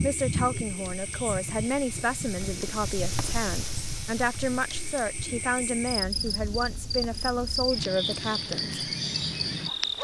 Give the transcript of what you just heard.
Mr. Tulkinghorn, of course, had many specimens of the copyist's hand, and after much search he found a man who had once been a fellow soldier of the captain's.